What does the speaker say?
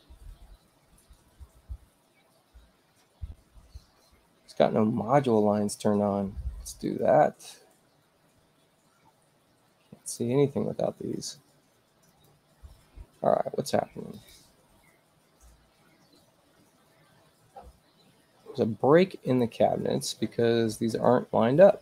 It's got no module lines turned on. Let's do that. Can't see anything without these. All right, what's happening? There's a break in the cabinets because these aren't lined up.